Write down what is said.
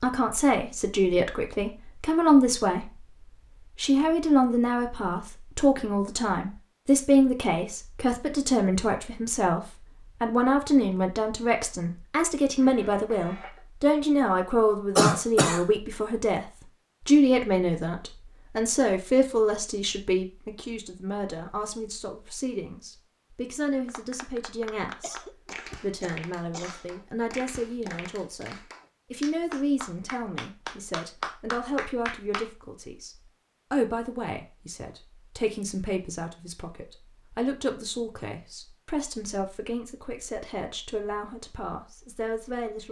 "I can't say," said Juliet quickly. "Come along this way." She hurried along the narrow path, talking all the time. This being the case, Cuthbert determined to act for himself, and one afternoon went down to Rexton. "As to getting money by the will, don't you know I quarrelled with Aunt Selina a week before her death?" "Juliet may know that, and so, fearful lest he should be accused of the murder, asked me to stop the proceedings." "Because I know he's a dissipated young ass," returned Mallow roughly, "and I dare say you know it also." "If you know the reason, tell me," he said, "and I'll help you out of your difficulties." "Oh, by the way," he said, taking some papers out of his pocket, "I looked up the Saul case," pressed himself against the quickset hedge to allow her to pass, as there was very little